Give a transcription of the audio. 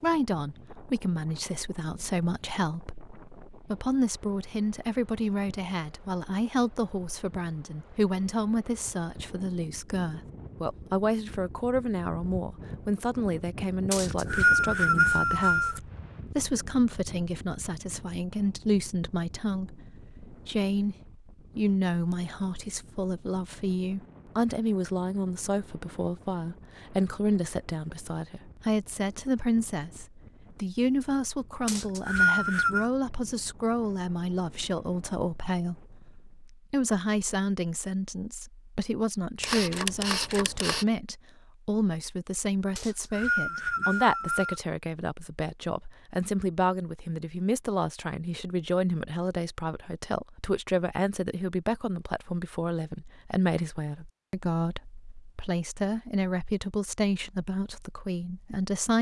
Ride on, we can manage this without so much help. Upon this broad hint, everybody rode ahead, while I held the horse for Brandon, who went on with his search for the loose girth. Well, I waited for a quarter of an hour or more, when suddenly there came a noise like people struggling inside the house. This was comforting if not satisfying, and loosened my tongue. Jane, you know my heart is full of love for you. Aunt Emmy was lying on the sofa before the fire, and Clorinda sat down beside her. I had said to the princess, the universe will crumble and the heavens roll up as a scroll ere my love shall alter or pale. It was a high-sounding sentence, but it was not true, as I was forced to admit, almost with the same breath that spoke it. On that, the secretary gave it up as a bad job, and simply bargained with him that if he missed the last train, he should rejoin him at Halliday's private hotel, to which Trevor answered that he would be back on the platform before 11, and made his way out of the guard, placed her in a reputable station about the Queen, and assigned